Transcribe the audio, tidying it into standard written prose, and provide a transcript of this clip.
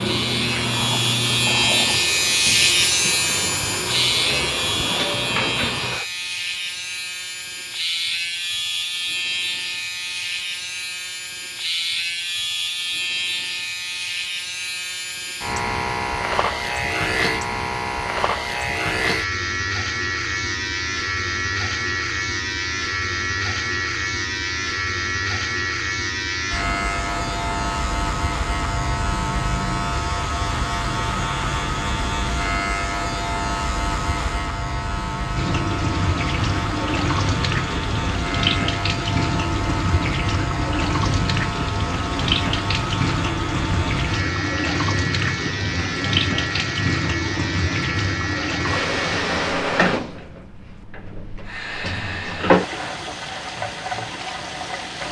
(no speech)